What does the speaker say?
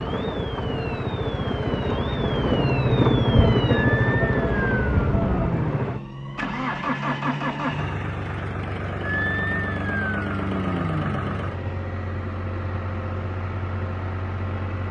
(no speech)